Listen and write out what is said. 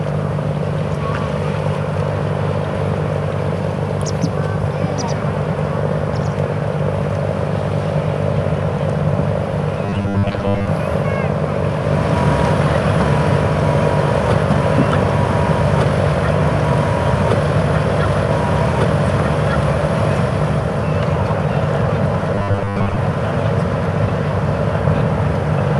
(no speech)